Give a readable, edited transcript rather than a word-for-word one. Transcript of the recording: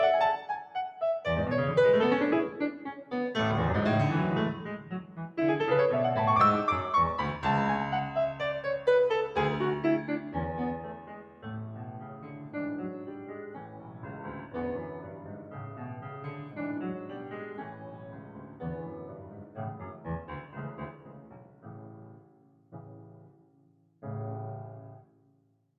(no speech)